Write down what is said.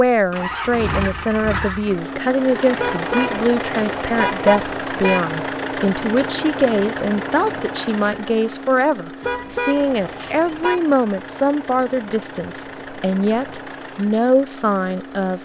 square and straight in the center of the view, cutting against the deep blue transparent depths beyond, into which she gazed and felt that she might gaze forever, seeing at every moment some farther distance, and yet no sign of